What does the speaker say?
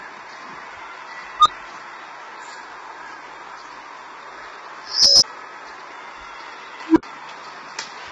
(no speech)